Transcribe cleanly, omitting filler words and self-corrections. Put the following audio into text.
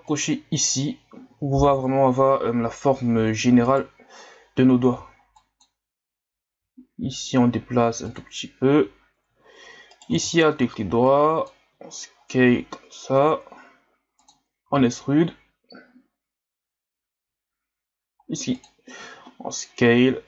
cocher ici, on va vraiment avoir la forme générale de nos doigts. Ici on déplace un tout petit peu. Ici avec les doigts, on scale comme ça, on extrude. Ici on scale,